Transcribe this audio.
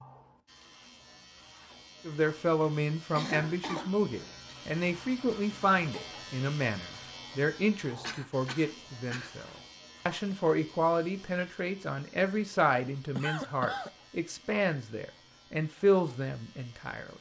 of their fellow men from ambitious motive, and they frequently find it, in a manner, their interest to forget themselves. Passion for equality penetrates on every side into men's hearts, expands there, and fills them entirely.